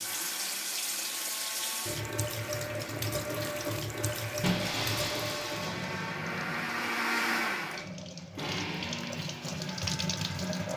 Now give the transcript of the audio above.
(no speech)